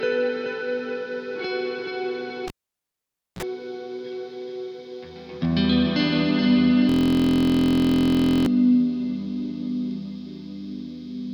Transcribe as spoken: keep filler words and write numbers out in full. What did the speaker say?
(no speech)